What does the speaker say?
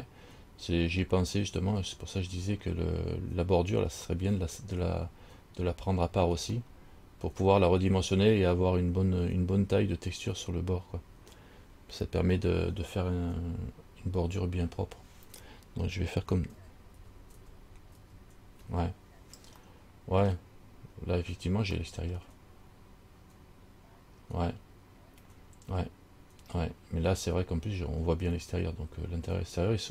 J'y ai pensé justement, c'est pour ça que je disais que la bordure, là, ce serait bien de la prendre à part aussi, pour pouvoir la redimensionner et avoir une bonne taille de texture sur le bord, quoi. Ça permet de faire une bordure bien propre. Donc je vais faire comme... Ouais, là effectivement j'ai l'extérieur. Ouais, mais là c'est vrai qu'en plus on voit bien l'extérieur, donc l'intérieur et l'extérieur ils